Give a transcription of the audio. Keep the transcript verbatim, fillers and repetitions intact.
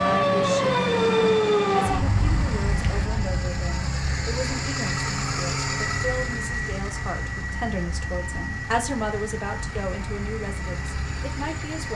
Heart with tenderness towards him. As her mother was about to go into a new residence, it might be as well